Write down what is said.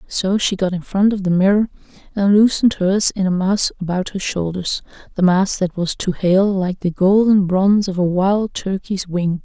So she got in front of the mirror and loosened hers in a mass about her shoulders, the mass that was to hail like the golden bronze of a wild turkey's wing.